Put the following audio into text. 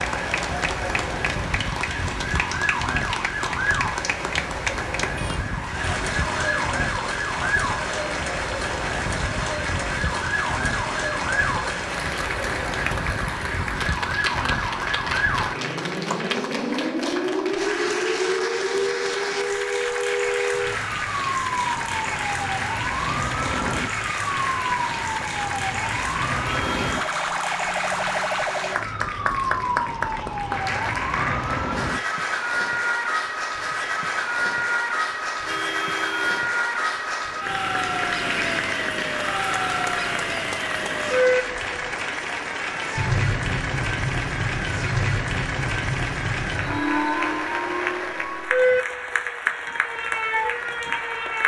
(no speech)